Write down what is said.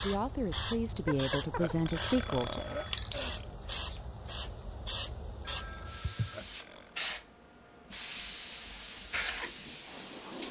The author is pleased to be able to present a sequel to